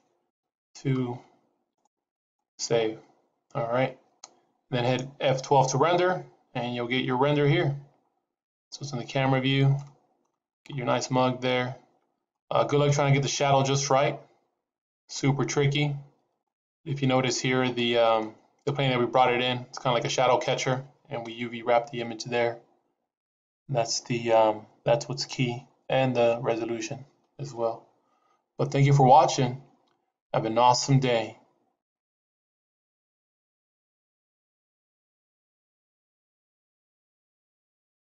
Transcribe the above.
to save. All right, then hit F12 to render, and you'll get your render here. So it's in the camera view. Get your nice mug there. Good luck trying to get the shadow just right. Super tricky. If you notice here, the plane that we brought it in, it's kind of like a shadow catcher, and we UV wrap the image there. That's what's key, and the resolution as well. But thank you for watching. Have an awesome day.